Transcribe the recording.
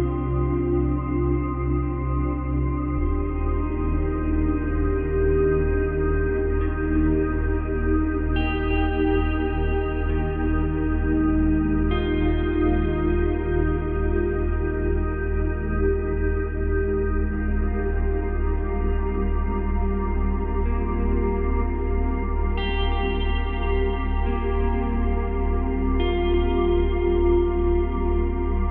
(no speech)